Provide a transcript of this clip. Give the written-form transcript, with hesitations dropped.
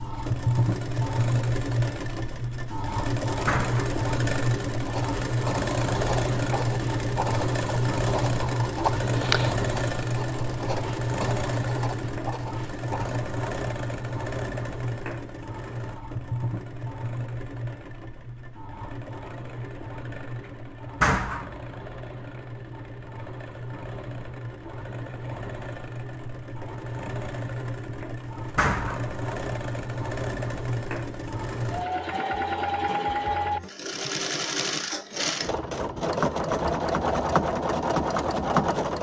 (no speech)